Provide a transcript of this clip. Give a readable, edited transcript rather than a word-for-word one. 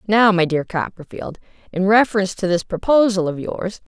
Now, my dear Copperfield, in reference to this proposal of yours,